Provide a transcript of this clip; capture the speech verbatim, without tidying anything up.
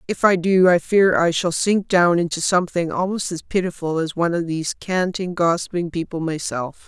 If I do, I fear I shall sink down into something almost as pitiful as one of these canting, gossiping people myself.